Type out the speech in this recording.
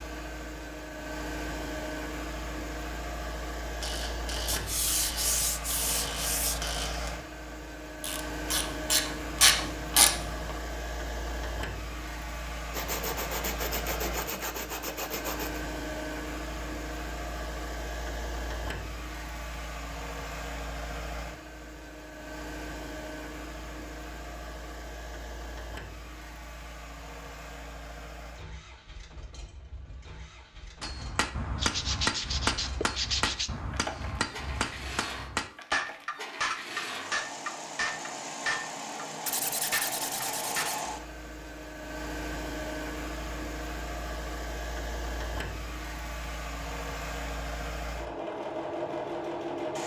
(no speech)